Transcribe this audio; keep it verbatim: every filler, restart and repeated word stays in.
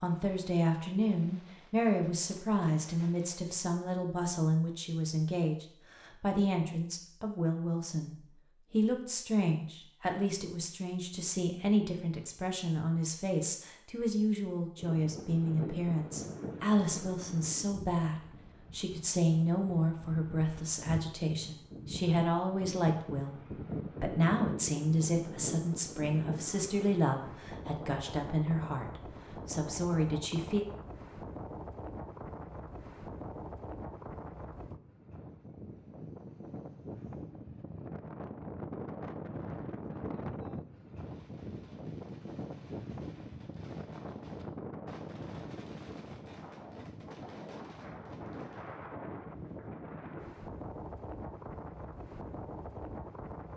On Thursday afternoon, Mary was surprised in the midst of some little bustle in which she was engaged by the entrance of Will Wilson. He looked strange, at least it was strange to see any different expression on his face to his usual joyous beaming appearance. Alice Wilson's so bad. She could say no more for her breathless agitation. She had always liked Will, but now it seemed as if a sudden spring of sisterly love had gushed up in her heart. So sorry did she feel.